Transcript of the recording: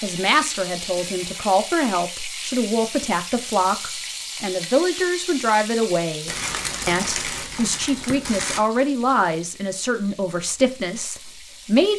His master had told him to call for help should a wolf attack the flock, and the villagers would drive it away. Ant, whose chief weakness already lies in a certain overstiffness, made